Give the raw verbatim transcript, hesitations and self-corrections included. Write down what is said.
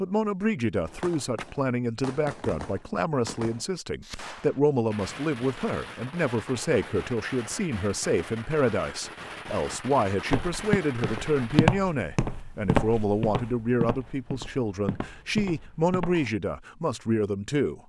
But Mona Brigida threw such planning into the background by clamorously insisting that Romola must live with her and never forsake her till she had seen her safe in paradise. Else why had she persuaded her to turn Piagnone? And if Romola wanted to rear other people's children, she, Mona Brigida, must rear them too.